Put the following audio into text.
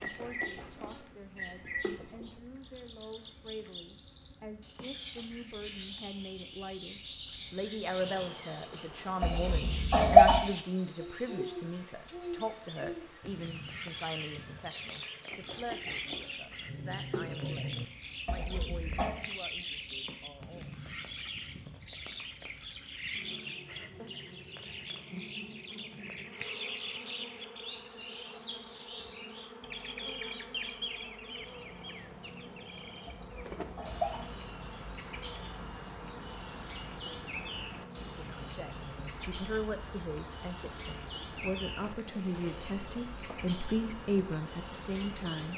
Horses tossed their heads and drew their load bravely, as if the new burden had made it lighter. Lady Arabella, sir, is a charming woman, and I should have deemed it a privilege to meet her, to talk to her, even since I am in the confessional, to flirt a little with her. That I am willing. My dear boys who are interested are all. She kissed his neck. She put her lips to his and kissed him. Was an opportunity to test him and please Abram at the same time,